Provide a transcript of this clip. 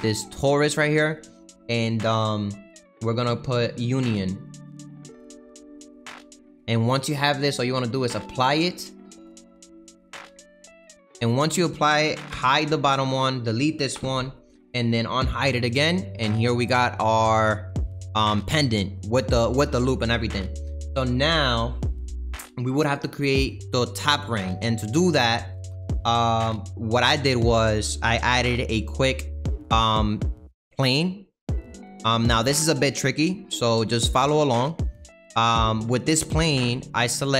this Taurus right here, and we're gonna put Union. And once you have this, all you want to do is apply it. And once you apply it, hide the bottom one, delete this one, and then unhide it again. And here we got our pendant with the loop and everything. So now we would have to create the top ring, and to do that, what I did was I added a quick plane. Now this is a bit tricky, so just follow along. With this plane, I select